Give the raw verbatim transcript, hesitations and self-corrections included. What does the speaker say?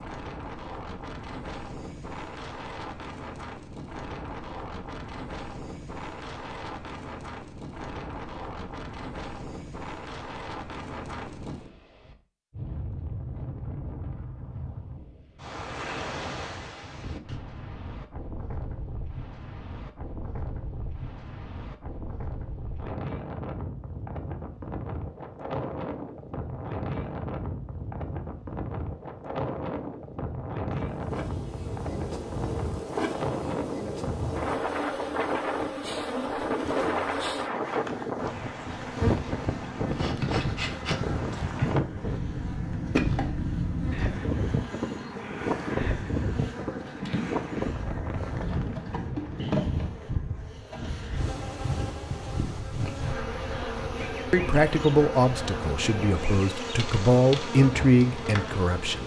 Every practicable obstacle should be opposed to cabal, intrigue, and corruption.